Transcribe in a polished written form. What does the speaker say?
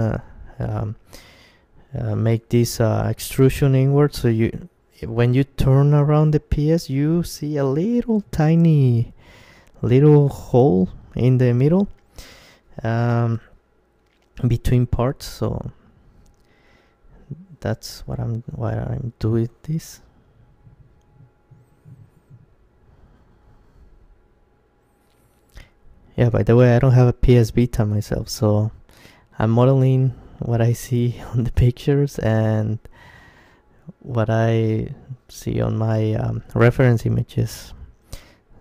make this extrusion inward, so when you turn around the PS, you see a little tiny hole in the middle between parts. So that's why I'm doing this. Yeah, by the way, I don't have a PS Vita myself, so I'm modeling what I see on the pictures and what I see on my reference images.